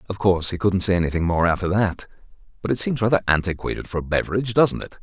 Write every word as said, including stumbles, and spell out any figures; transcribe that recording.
Of course, he couldn't say anything more after that. But it seems rather antiquated for a beverage, doesn't it?